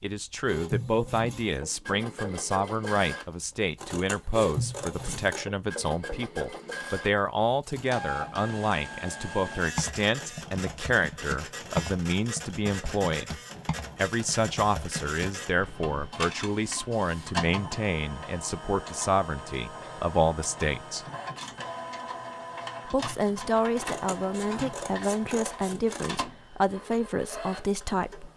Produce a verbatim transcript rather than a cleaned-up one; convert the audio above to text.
It is true that both ideas spring from the sovereign right of a state to interpose for the protection of its own people, but they are altogether unlike as to both their extent and the character of the means to be employed. Every such officer is, therefore, virtually sworn to maintain and support the sovereignty of all the states. Books and stories that are romantic, adventurous, and different are the favorites of this type.